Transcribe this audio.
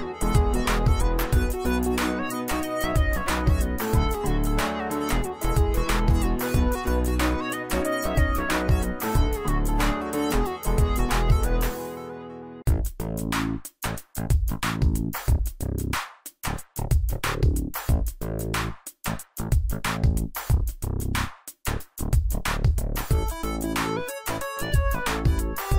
(no speech)